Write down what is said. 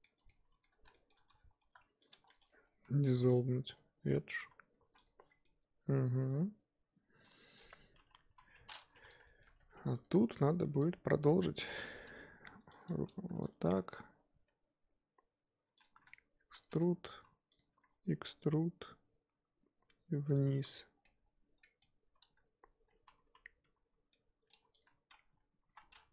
Dissolvent edge. Угу. А тут надо будет продолжить вот так. Экструд вниз.